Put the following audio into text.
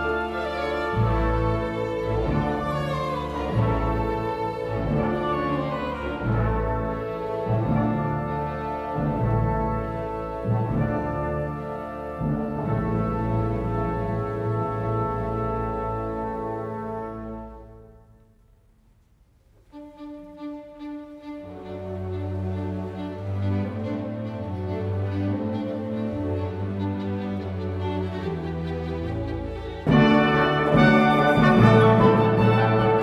(no speech)